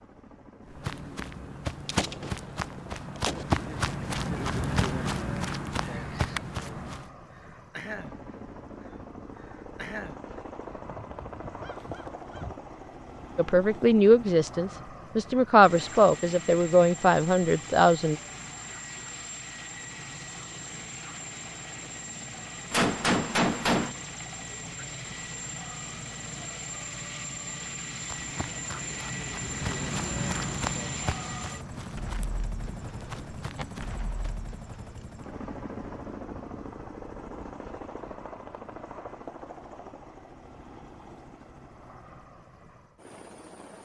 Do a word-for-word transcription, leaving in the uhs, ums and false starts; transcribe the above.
A perfectly new existence. Mister Macabre spoke as if they were going five hundred thousand.